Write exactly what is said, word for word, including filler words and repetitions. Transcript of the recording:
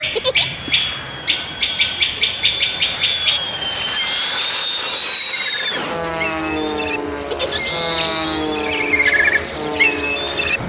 (no speech)